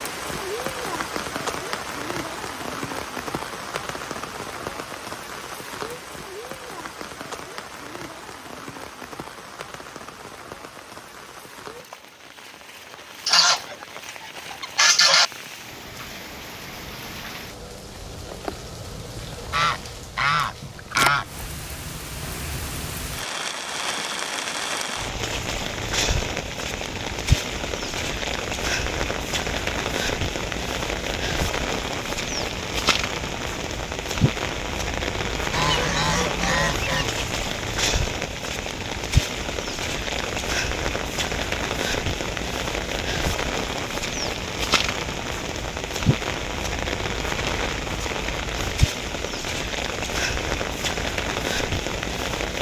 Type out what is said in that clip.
(no speech)